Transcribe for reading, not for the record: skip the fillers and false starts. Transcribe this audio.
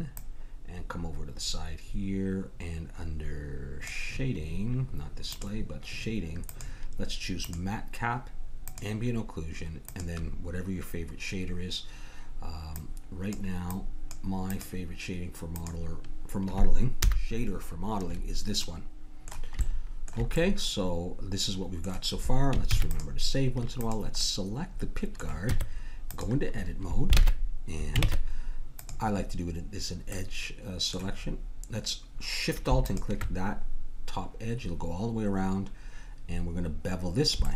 and come over to the side here, and under shading, not display, but shading, let's choose matte cap, ambient occlusion, and then whatever your favorite shader is. Right now, my favorite shading shader for modeling is this one. Okay, so this is what we've got so far. Let's remember to save once in a while. Let's select the pick guard, go into edit mode, and I like to do it as an edge selection. Let's Shift Alt and click that top edge. It'll go all the way around, and we're going to bevel this by